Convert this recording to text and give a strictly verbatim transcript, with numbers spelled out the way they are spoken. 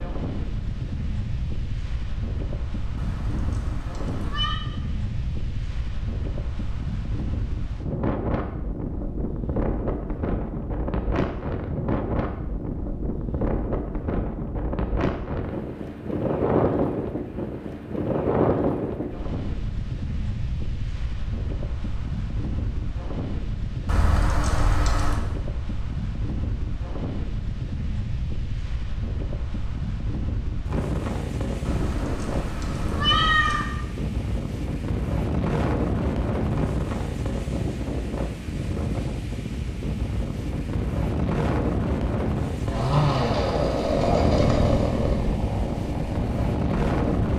(no speech)